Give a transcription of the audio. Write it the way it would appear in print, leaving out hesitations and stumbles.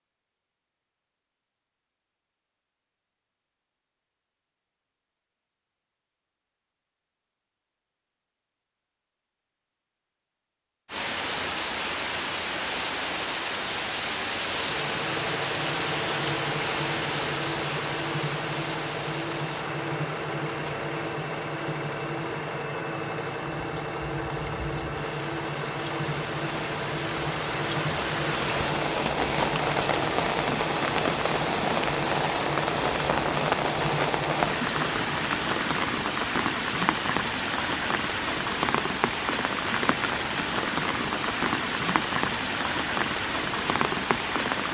(no speech)